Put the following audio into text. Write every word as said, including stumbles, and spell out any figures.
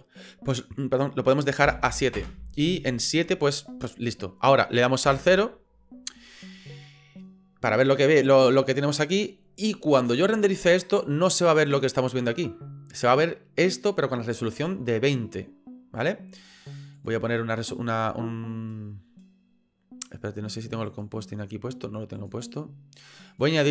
pues, perdón, lo podemos dejar a siete. Y en siete, pues, pues listo. Ahora le damos al cero para ver lo que ve, lo, lo que tenemos aquí. Y cuando yo renderice esto, no se va a ver lo que estamos viendo aquí. Se va a ver esto, pero con la resolución de veinte, ¿vale? Voy a poner una... una un... Espérate, no sé si tengo el composting aquí puesto. No lo tengo puesto. Voy a añadir